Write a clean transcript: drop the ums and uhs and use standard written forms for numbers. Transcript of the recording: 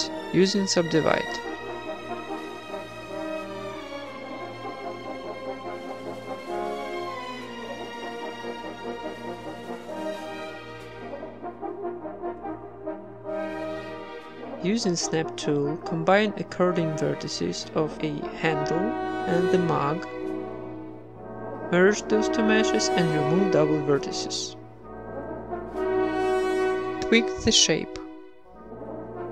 using subdivide. Using Snap tool, combine according vertices of a handle and the mag, merge those two meshes and remove double vertices. Tweak the shape.